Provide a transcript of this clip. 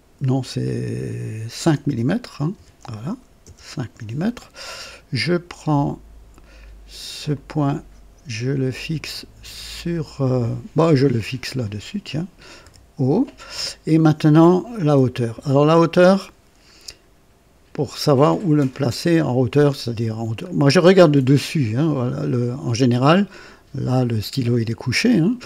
Non, c'est 5 mm, hein. Voilà, 5 mm. Je prends ce point, je le fixe sur... je le fixe là-dessus, tiens, haut. Et maintenant, la hauteur. Alors la hauteur, pour savoir où le placer en hauteur, c'est-à-dire en hauteur. Moi, je regarde dessus, hein, voilà, en général, là, le stylo, il est couché, hein.